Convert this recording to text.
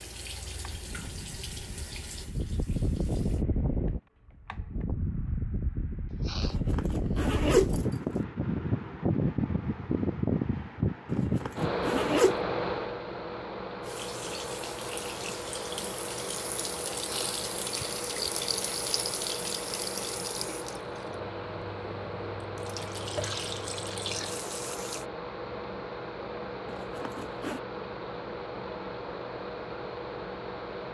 (no speech)